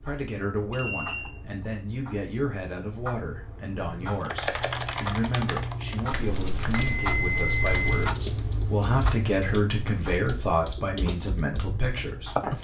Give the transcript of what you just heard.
Try to get her to wear one, and then you get your head out of water and don yours. And remember, she won't be able to communicate with us by words. We'll have to get her to convey her thoughts by means of mental pictures.